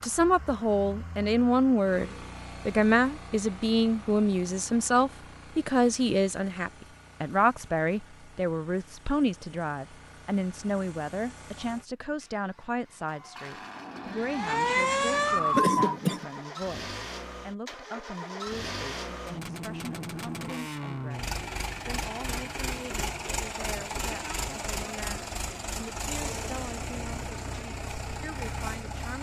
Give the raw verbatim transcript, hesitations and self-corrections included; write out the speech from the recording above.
To sum up the whole, and in one word, the gamin is a being who amuses himself because he is unhappy. At Roxbury, there were Ruth's ponies to drive, and in snowy weather, a chance to coast down a quiet side street. The greyhound showed great joy at the sound of his friendly voice, and looked up in Julia's face with an expression of confidence and gratitude. Then all nights and ladies stood there wept as they were and the tears fell on King Arthur's cheeks. Here we find a charming